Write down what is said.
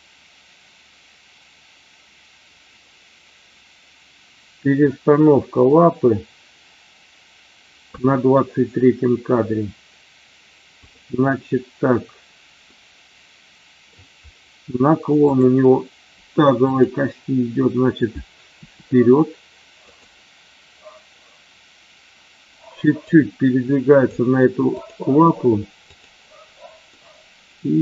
Перестановка лапы на 23-м кадре. Значит так. Наклон у него тазовой кости идет, значит, вперед. Чуть-чуть передвигается на эту лапу.